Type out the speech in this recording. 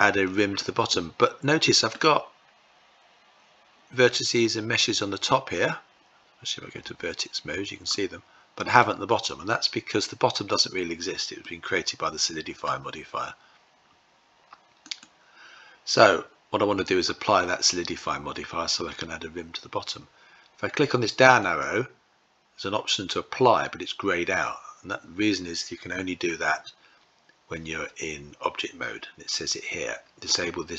add a rim to the bottom. But notice I've got vertices and meshes on the top here. Actually, if I go to vertex mode, you can see them, but I haven't at the bottom, and that's because the bottom doesn't really exist. It's been created by the solidify modifier. So what I want to do is apply that solidify modifier so I can add a rim to the bottom. If I click on this down arrow, there's an option to apply, but it's grayed out, and the reason is you can only do that when you're in object mode, and it says it here. Disable this